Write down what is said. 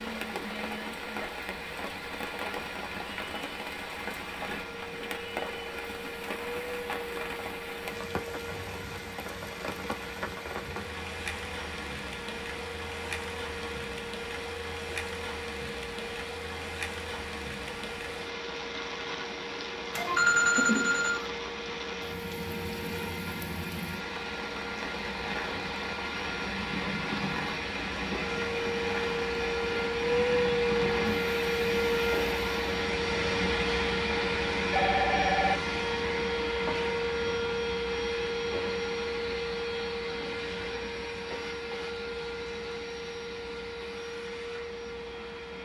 (no speech)